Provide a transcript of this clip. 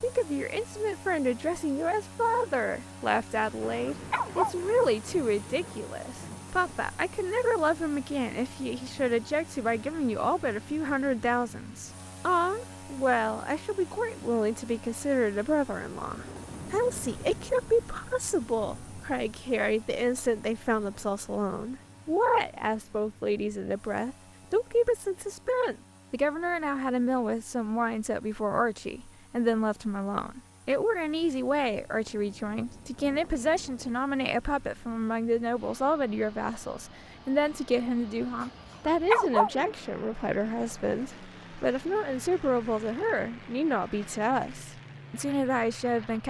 Think of your intimate friend addressing you as father, laughed Adelaide. It's really too ridiculous. Papa, I could never love him again if he should eject you by giving you all but a few $100,000. Well, I shall be quite willing to be considered a brother-in-law. Elsie, it can't be possible, cried Carrie the instant they found themselves alone. What? Asked both ladies in a breath. Don't keep us in suspense. The governor now had a meal with some wine set before Archie, and then left him alone. It were an easy way, Archie rejoined, to gain in possession to nominate a puppet from among the nobles already your vassals, and then to get him to do harm. That is an objection, replied her husband, but if not insuperable to her, need not be to us. Sooner that I should have been